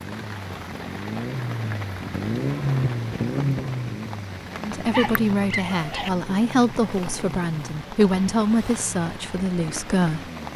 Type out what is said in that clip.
Everybody rode ahead while I held the horse for Brandon, who went on with his search for the loose girth.